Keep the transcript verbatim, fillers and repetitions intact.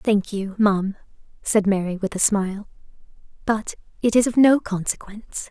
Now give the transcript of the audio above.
"Thank you, Mum," said Mary with a smile. "But it is of no consequence."